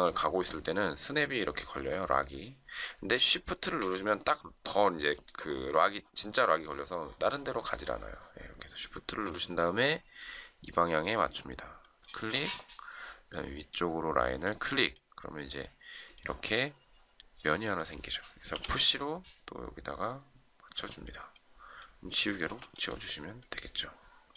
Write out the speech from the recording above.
가고 있을 때는 스냅이 이렇게 걸려요, 락이. 근데 쉬프트를 누르시면 딱 더 이제 그 락이 진짜 락이 걸려서 다른 데로 가질 않아요. 이렇게 해서 쉬프트를 누르신 다음에 이 방향에 맞춥니다. 클릭, 그 다음에 위쪽으로 라인을 클릭. 그러면 이제 이렇게 면이 하나 생기죠. 그래서 푸시로 또 여기다가 맞춰줍니다. 지우개로 지워주시면 되겠죠.